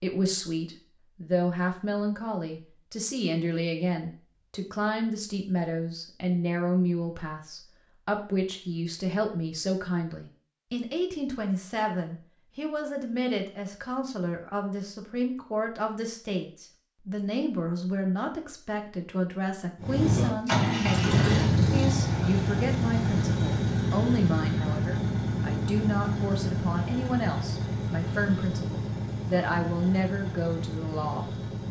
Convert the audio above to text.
It was sweet, though half melancholy, to see Enderley again, to climb the steep meadows and narrow mule paths, up which he used to help me so kindly. In 1827 he was admitted as Councillor of the Supreme Court of the State. The neighbours were not expected to address a Queen's son and nephew. You forget my principle. Only mine, however. I do not force it upon anyone else. My firm principle, that I will never go to the law.